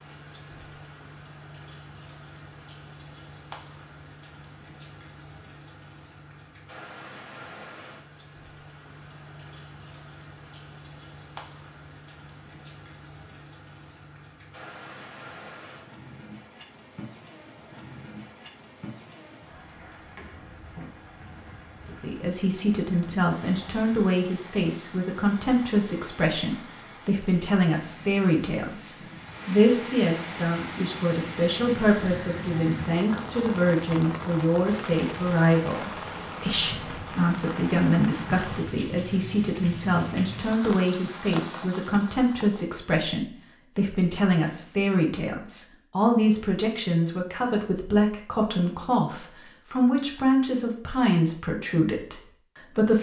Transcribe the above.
As he seated himself and turned away his face with a contemptuous expression. "They've been telling us fairy tales. This fiesta is for the special purpose of giving thanks to the Virgin for your safe arrival." "Ish!" answered the young man disgustedly as he seated himself and turned away his face with a contemptuous expression. "They've been telling us fairy tales." All these projections were covered with black cotton cloth, from which branches of pines protruded. But the